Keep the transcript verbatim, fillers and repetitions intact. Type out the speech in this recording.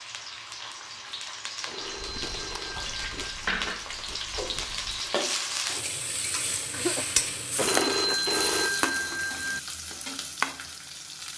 (no speech)